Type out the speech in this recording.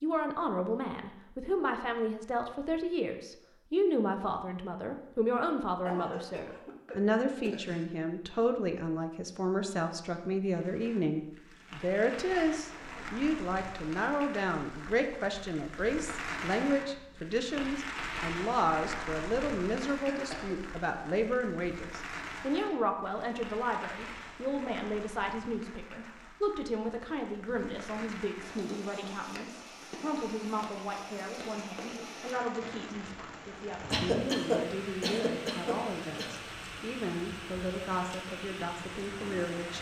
You are an honourable man, with whom my family has dealt for 30 years. You knew my father and mother, whom your own father and mother served." Another feature in him, totally unlike his former self, struck me the other evening. There it is. You'd like to narrow down the great question of race, language, traditions, and laws to a little miserable dispute about labor and wages. When young Rockwell entered the library, the old man laid aside his newspaper, looked at him with a kindly grimness on his big, smooth, ruddy countenance, rumpled his mop of white hair with one hand, and rattled the keys and spiked with the other. At all events, even the little gossip of your gossiping career would